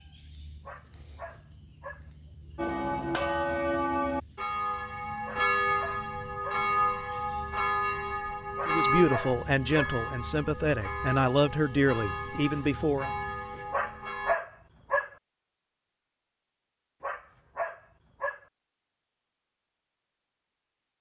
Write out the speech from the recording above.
She was beautiful and gentle and sympathetic, and I loved her dearly, even before.